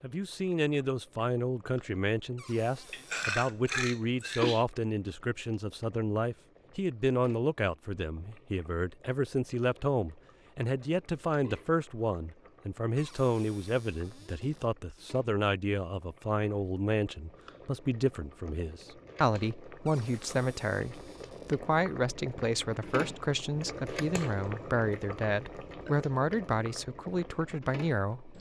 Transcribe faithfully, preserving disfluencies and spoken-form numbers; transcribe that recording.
"Have you seen any of those fine old country mansions," he asked, "about which we read so often in descriptions of Southern life?" He had been on the lookout for them, he averred, ever since he left home, and had yet to find the first one, and from his tone it was evident that he thought the Southern idea of a fine old mansion must be different from his. Reality, one huge cemetery, the quiet resting place where the first Christians of heathen Rome buried their dead, where the martyred bodies so cruelly tortured by Nero